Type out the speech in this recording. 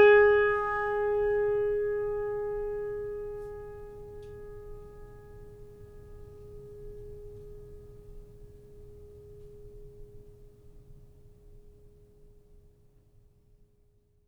(no speech)